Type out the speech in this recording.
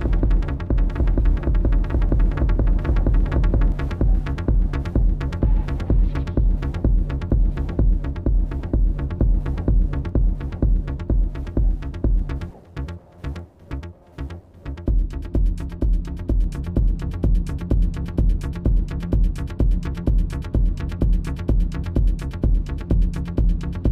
(no speech)